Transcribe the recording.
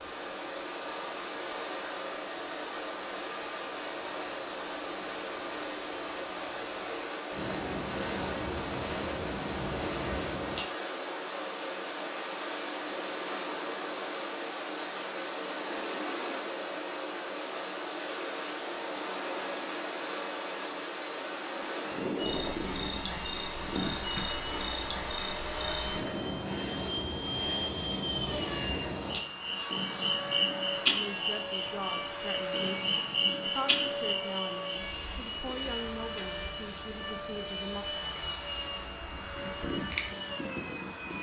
And his dreadful jaws threatened Lucy. Thoughts recurred now and then to the poor young nobleman whom she had received as a muffler.